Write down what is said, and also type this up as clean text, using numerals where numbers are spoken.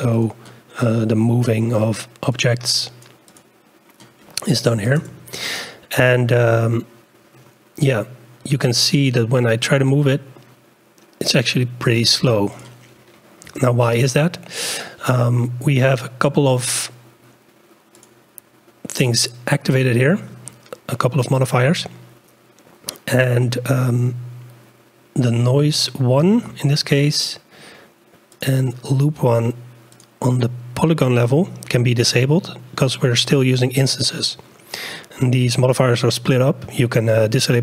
So the moving of objects is done here. And yeah, you can see that when I try to move it, it's actually pretty slow. Now, why is that? We have a couple of things activated here, a couple of modifiers. And the noise 1 in this case and loop 1 on the polygon level can be disabled because we're still using instances. And these modifiers are split up. You can disable